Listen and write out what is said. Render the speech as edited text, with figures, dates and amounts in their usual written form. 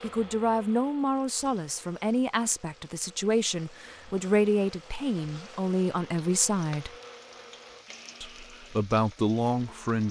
He could derive no moral solace from any aspect of the situation, which radiated pain only on every side. About the long fringe